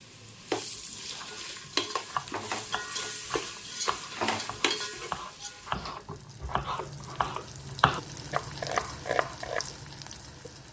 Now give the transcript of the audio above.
(no speech)